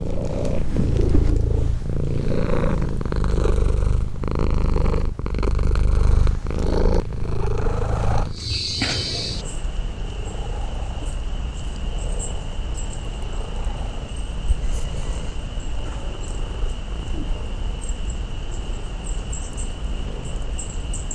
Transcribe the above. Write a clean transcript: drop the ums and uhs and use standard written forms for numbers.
(no speech)